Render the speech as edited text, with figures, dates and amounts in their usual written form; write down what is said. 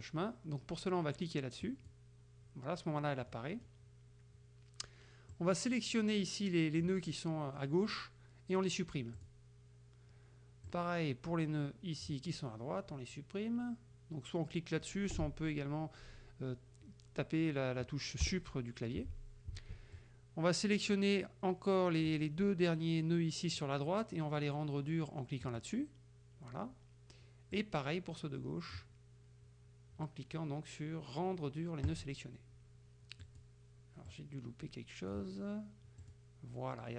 chemin. Donc pour cela, on va cliquer là-dessus. Voilà, à ce moment-là, elle apparaît. On va sélectionner ici les nœuds qui sont à gauche et on les supprime. Pareil pour les nœuds ici qui sont à droite, on les supprime. Donc soit on clique là-dessus, soit on peut également taper la touche Supr du clavier. On va sélectionner encore les deux derniers nœuds ici sur la droite et on va les rendre durs en cliquant là-dessus. Voilà. Et pareil pour ceux de gauche, en cliquant donc sur rendre dur les nœuds sélectionnés. Alors j'ai dû louper quelque chose. Voilà.